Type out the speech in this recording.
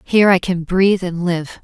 Here I can breathe and live.